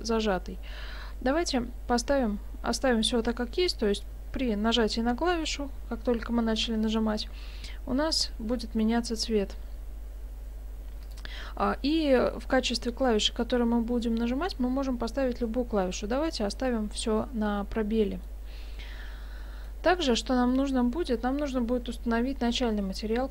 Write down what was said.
зажатый. Давайте оставим все так, как есть, то есть при нажатии на клавишу, как только мы начали нажимать, у нас будет меняться цвет. И в качестве клавиши, которую мы будем нажимать, мы можем поставить любую клавишу. Давайте оставим все на пробеле. Также, что нам нужно будет? Нам нужно будет установить начальный материал,